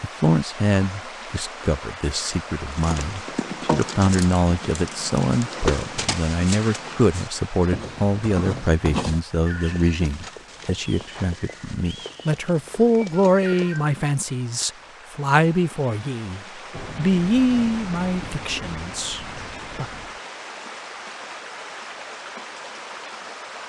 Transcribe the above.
If Florence had discovered this secret of mine, she would have found her knowledge of it so unbearable that I never could have supported all the other privations of the regime that she extracted from me. Let her full glory, my fancies, fly before ye. Be ye my fictions.